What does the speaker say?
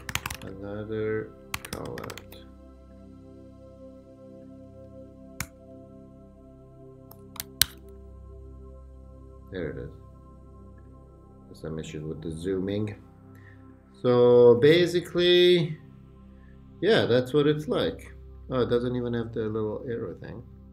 another callout. There it is. There's some issues with the zooming. So basically, yeah, that's what it's like. Oh, it doesn't even have the little arrow thing.